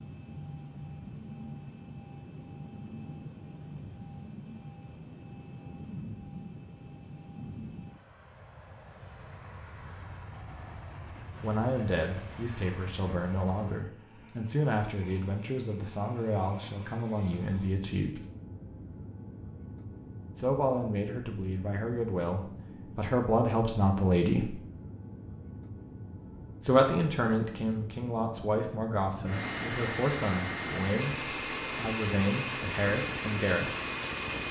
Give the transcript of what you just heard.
When I am dead, these tapers shall burn no longer, and soon after the adventures of the Sangreal shall come among you and be achieved. So Balin made her to bleed by her goodwill, but her blood helped not the lady. So at the interment came King Lot's wife Morgause with her 4 sons, Owain, Agravain, Harris, and Gareth.